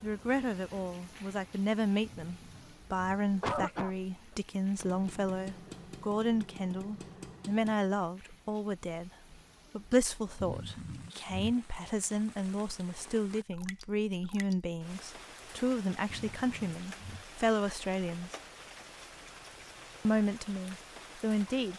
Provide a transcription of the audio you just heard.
The regret of it all was I could never meet them. Byron, Thackeray, Dickens, Longfellow, Gordon, Kendall, the men I loved, all were dead. But blissful thought, Kane, Patterson and Lawson were still living, breathing human beings, 2 of them actually countrymen, fellow Australians. A moment to me, though indeed